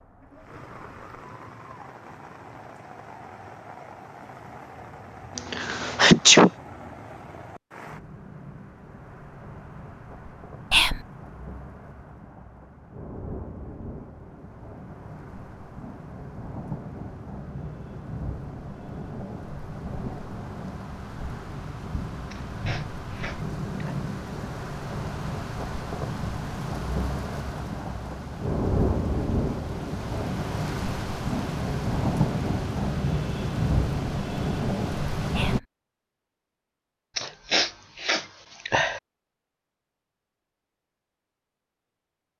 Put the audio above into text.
(no speech)